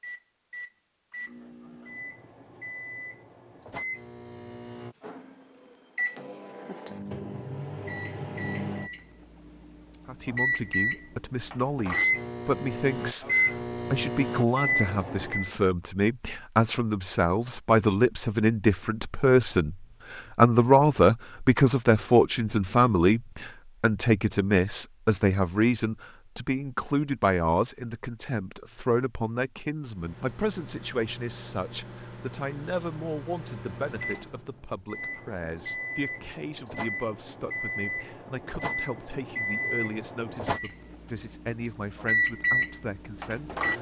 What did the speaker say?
Patty Montague at Miss Nolly's, but methinks I should be glad to have this confirmed to me, as from themselves, by the lips of an indifferent person, and the rather because of their fortunes and family, and take it amiss, as they have reason, to be included by ours in the contempt thrown upon their kinsman. My present situation is such that I never more wanted the benefit of the public prayers. The occasion for the above stuck with me, and I could not help taking the earliest notice of the visit any of my friends without their consent,